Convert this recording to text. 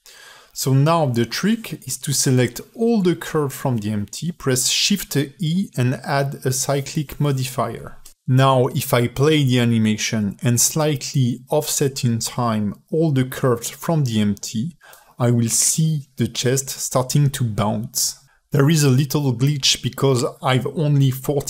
So now the trick is to select all the curve from the empty, press Shift-E and add a cyclic modifier. Now if I play the animation and slightly offset in time all the curves from the empty, I will see the chest starting to bounce. There is a little glitch because I've only 40